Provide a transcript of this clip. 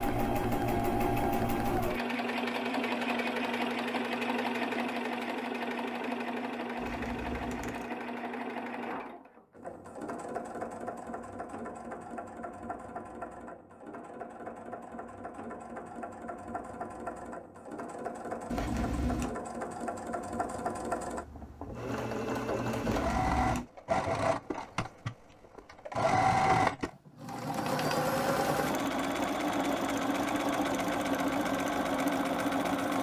(no speech)